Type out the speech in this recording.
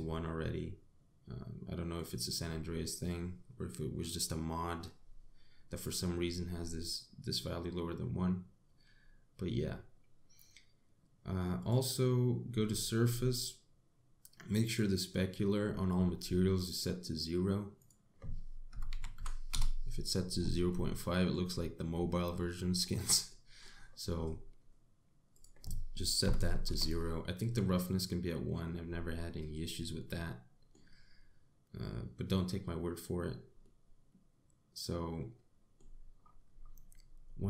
one already. I don't know if it's a San Andreas thing or if it was just a mod that for some reason has this value lower than 1. But yeah. Also go to surface. Make sure the specular on all materials is set to 0. If it's set to 0.5, it looks like the mobile version skins. So just set that to 0. I think the roughness can be at 1. I've never had any issues with that. But don't take my word for it. So